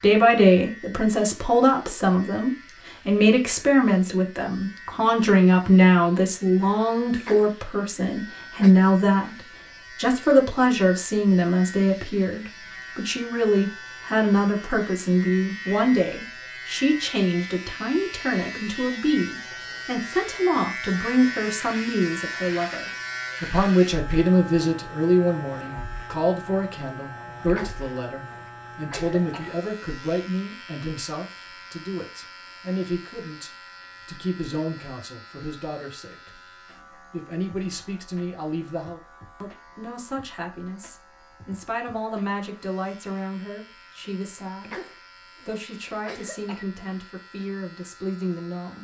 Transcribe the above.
Day by day, the princess pulled up some of them and made experiments with them, conjuring up now this longed-for person and now that, just for the pleasure of seeing them as they appeared. But she really had another purpose in view. One day, she changed a tiny turnip into a bee and sent him off to bring her some news of her lover. Upon which I paid him a visit early one morning, called for a candle, burnt the letter, and told him if he ever could write me and himself to do it, and if he couldn't, to keep his own counsel for his daughter's sake. If anybody speaks to me, I'll leave the house. No such happiness. In spite of all the magic delights around her, she was sad, though she tried to seem content for fear of displeasing the gnome.